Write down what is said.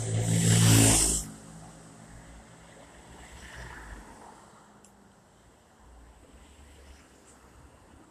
(no speech)